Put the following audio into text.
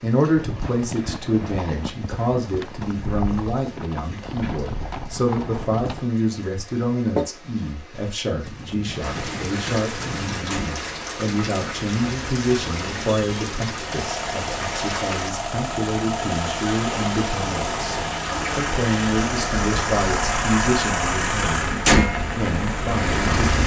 In order to place it to advantage, he caused it to be thrown lightly on the keyboard, so that the 5 fingers rested on the notes E, F sharp, G sharp, A sharp, and G, and without change of position required the practice of exercises calculated to ensure independence. A playing was distinguished by its musicianly rapidity, when, finally,